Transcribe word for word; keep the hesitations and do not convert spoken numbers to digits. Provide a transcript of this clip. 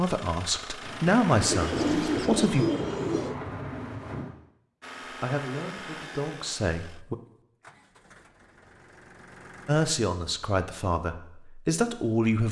Father asked, "Now, my son, what have you..." "I have learned what the dogs say." "Mercy on us," cried the father. "Is that all you have